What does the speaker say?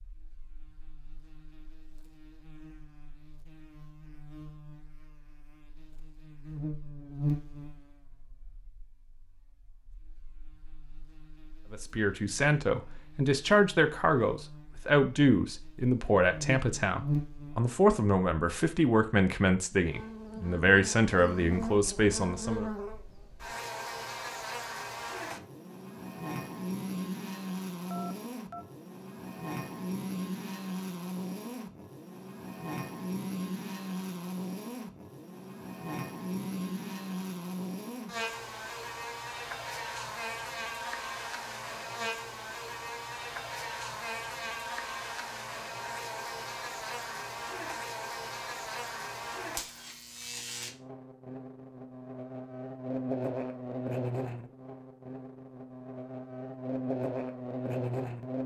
Espiritu Santo and discharged their cargoes without dues in the port at Tampa Town. On the 4th of November, 50 workmen commenced digging in the very center of the enclosed space on the summit.